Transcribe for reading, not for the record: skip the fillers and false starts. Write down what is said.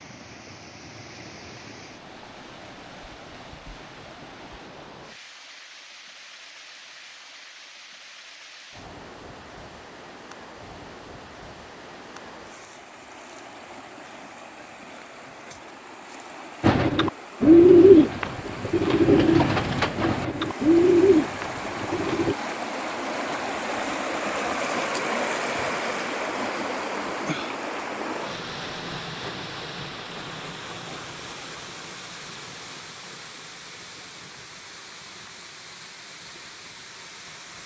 (no speech)